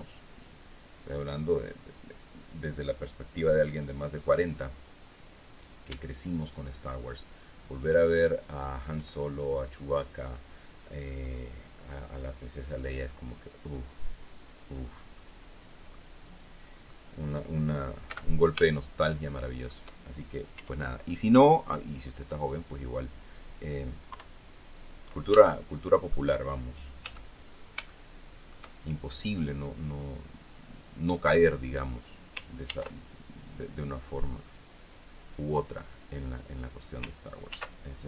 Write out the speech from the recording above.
Estoy hablando desde la perspectiva de alguien de más de 40, que crecimos con Star Wars. Volver a ver a Han Solo, a Chewbacca, a la princesa Leia, es como que un golpe de nostalgia maravilloso. Así que pues nada, y si no, y si usted está joven, pues igual cultura popular, vamos, imposible no caer, digamos, de una forma u otra en la cuestión de Star Wars.